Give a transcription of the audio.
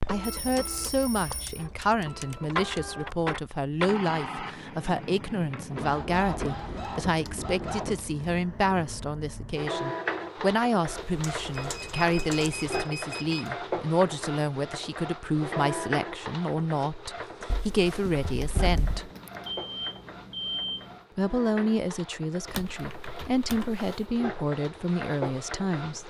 I had heard so much in current and malicious report of her low life, of her ignorance and vulgarity, that I expected to see her embarrassed on this occasion. When I asked permission to carry the laces to Mrs. Lee, in order to learn whether she could approve my selection or not, he gave a ready assent. Babylonia is a treeless country, and timber had to be imported from the earliest times.